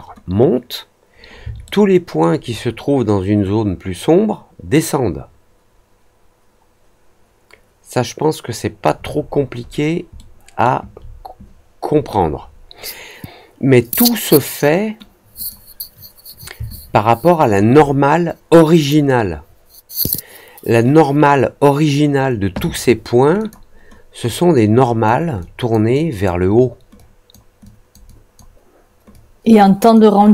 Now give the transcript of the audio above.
montent, tous les points qui se trouvent dans une zone plus sombre descendent. Ça, je pense que c'est pas trop compliqué à comprendre. Mais tout se fait par rapport à la normale originale. La normale originale de tous ces points, ce sont des normales tournées vers le haut. Et en temps de rendu